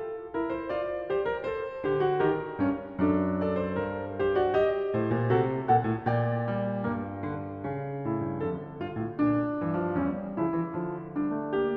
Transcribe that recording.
(no speech)